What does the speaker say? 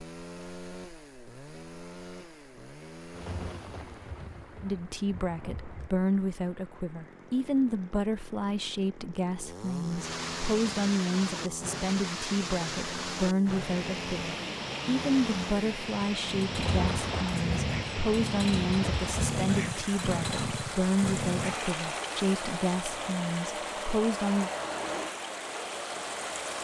T-bracket burned without a quiver. Even the butterfly-shaped gas flames posed on the ends of the suspended T-bracket burned without a quiver. Even the butterfly-shaped gas flames posed on the ends of the suspended T-bracket burned without a quiver. Shaped gas flames posed on the